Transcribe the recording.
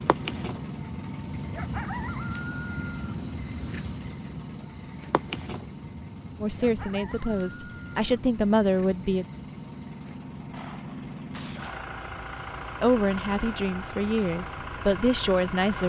More serious than they had supposed. I should think the mother would be over in happy dreams for years. But this shore is nicer